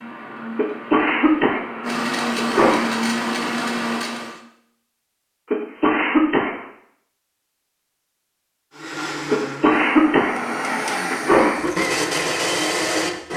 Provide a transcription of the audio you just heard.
(no speech)